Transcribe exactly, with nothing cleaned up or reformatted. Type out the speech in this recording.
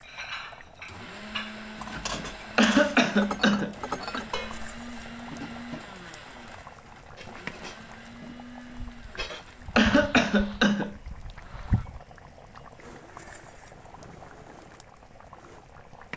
(no speech)